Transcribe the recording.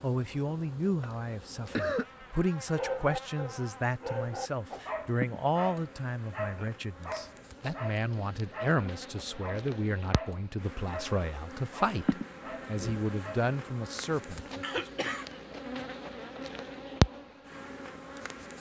Oh, if you only knew how I have suffered, putting such questions as that to myself during all the time of my wretchedness." That man wanted Aramis to swear that we are not going to the Place Royale to fight, as he would have done from a serpent.